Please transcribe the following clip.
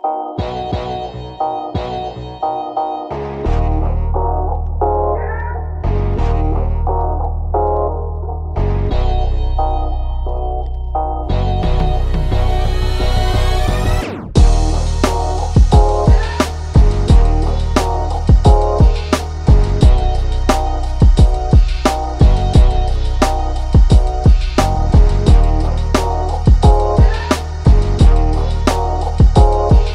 (no speech)